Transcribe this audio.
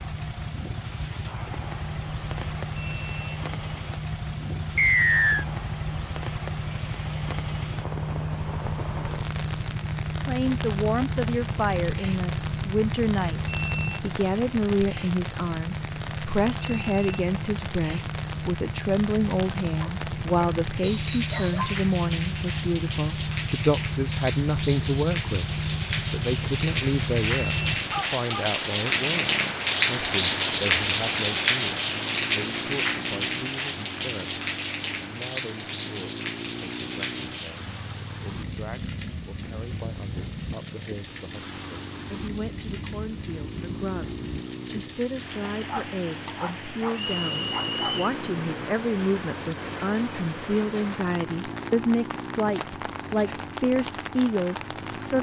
Claims the warmth of your fire in the winter night. He gathered Maria in his arms, pressed her head against his breast with a trembling old hand, while the face he turned to the morning was beautiful. The doctors had nothing to work with, but they could not leave their work to find out where it was. Often they had had no food. They were tortured by fever and thirst. Now they must walk and be reconciled, or be dragged or carried by others up the hill to the hospital. When he went to the cornfield for grubs, she stood astride her eggs and peered down, watching his every movement with unconcealed anxiety. Rhythmic flight, like fierce eagles,